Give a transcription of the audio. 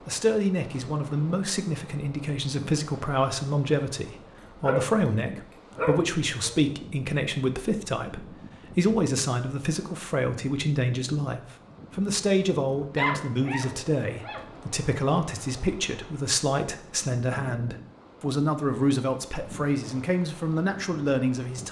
A sturdy neck is one of the most significant indications of physical prowess and longevity, while the frail neck, of which we shall speak in connection with the fifth type, is always a sign of the physical frailty which endangers life. From the stage of old down to the movies of today, the typical artist is pictured with a slight, slender hand. Was another of Roosevelt's pet phrases and came from the natural learnings of his time.